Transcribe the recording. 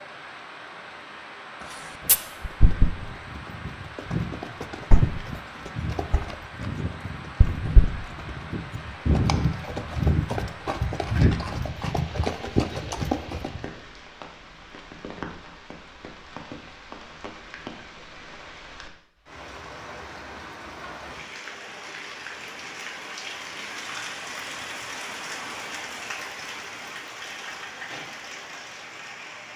(no speech)